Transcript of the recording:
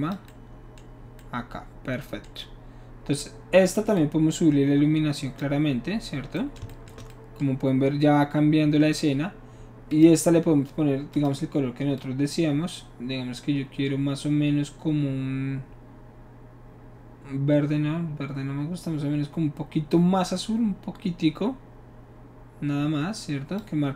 acá, perfecto. Entonces esta también podemos subirle la iluminación claramente, ¿cierto? Como pueden ver ya va cambiando la escena. Y esta le podemos poner, digamos, el color que nosotros decíamos. Digamos que yo quiero más o menos como un verde, no me gusta, más o menos como un poquito más azul, un poquitico, nada más, ¿cierto? Que marque